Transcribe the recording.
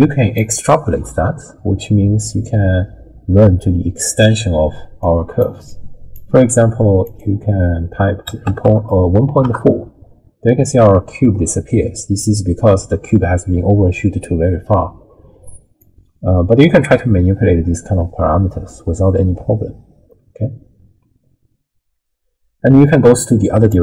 You can extrapolate that, which means you can run to the extension of our curves. For example, you can type 1.4. Then you can see our cube disappears. This is because the cube has been overshot to very far. But you can try to manipulate these kind of parameters without any problem. Okay? And you can go to the other direction.